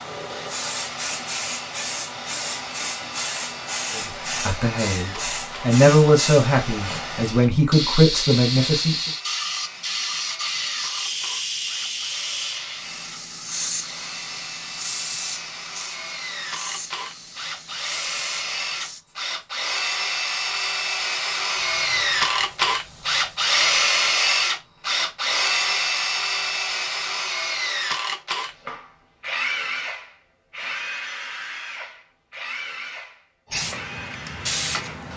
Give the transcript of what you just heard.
At the Hague, and never was so happy as when he could quit the magnificent